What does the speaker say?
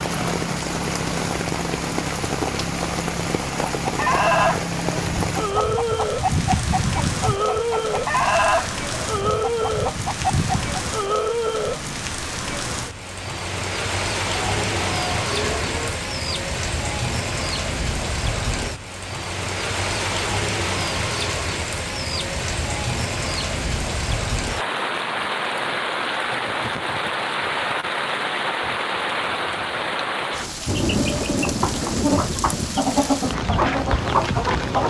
(no speech)